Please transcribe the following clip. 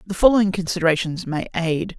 The following considerations may aid